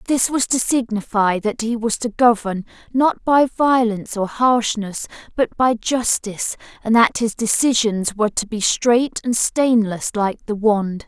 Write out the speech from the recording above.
This was to signify that he was to govern not by violence or harshness, but by justice, and that his decisions were to be straight and stainless like the wand.